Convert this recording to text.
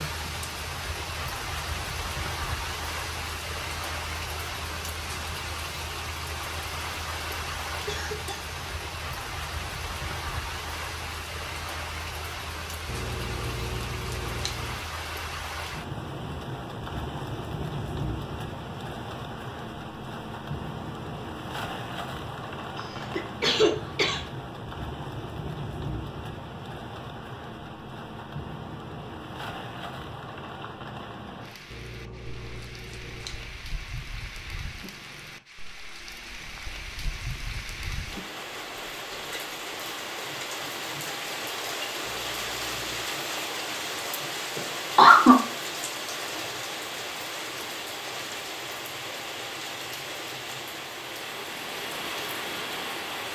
(no speech)